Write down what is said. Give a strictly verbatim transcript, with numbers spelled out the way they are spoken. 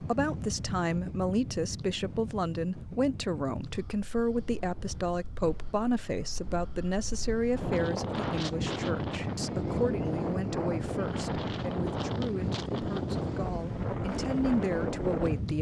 About this time, Mellitus, Bishop of London, went to Rome to confer with the Apostolic Pope Boniface about the necessary affairs of the English Church. Accordingly went away first, and withdrew into the parts of Gaul, intending there to await the